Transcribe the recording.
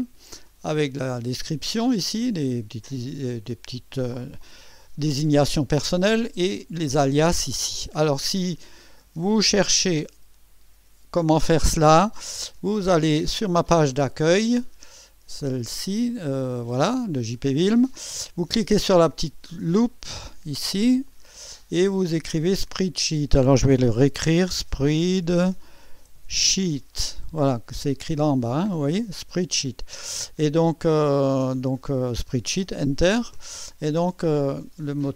avec la description ici, des petites désignations personnelles et les alias ici. Alors si vous cherchez comment faire cela, vous allez sur ma page d'accueil, celle-ci, voilà, de JPVilm, vous cliquez sur la petite loupe ici et vous écrivez spreadsheet. Alors je vais le réécrire, spreadsheet, voilà, c'est écrit là en bas, hein, vous voyez, spreadsheet. Et donc spreadsheet, enter, et donc le mot